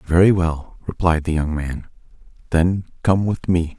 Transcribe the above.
"Very well," replied the young man. "Then come with me."